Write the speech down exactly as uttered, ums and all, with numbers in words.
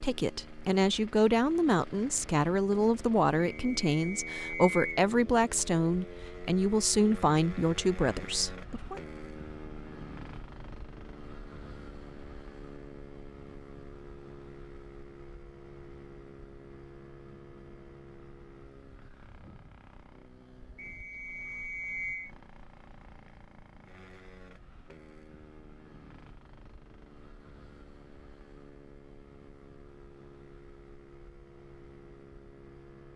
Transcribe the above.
Take it, and as you go down the mountain, scatter a little of the water it contains over every black stone, and you will soon find your two brothers.